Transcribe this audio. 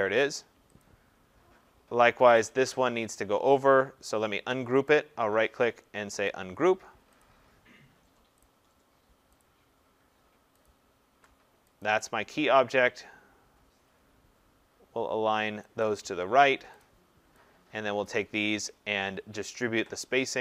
There it is. Likewise, this one needs to go over, so let me ungroup it. I'll right-click and say ungroup. That's my key object. We'll align those to the right, and then we'll take these and distribute the spacing.